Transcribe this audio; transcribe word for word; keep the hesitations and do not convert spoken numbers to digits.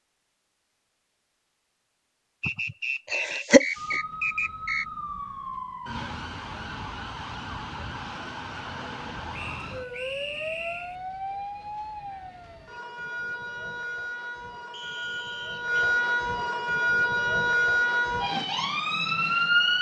(no speech)